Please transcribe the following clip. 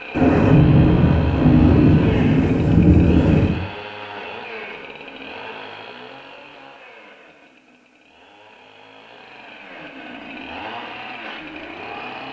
(no speech)